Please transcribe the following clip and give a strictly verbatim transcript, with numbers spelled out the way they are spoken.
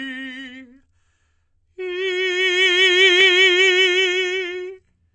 (no speech)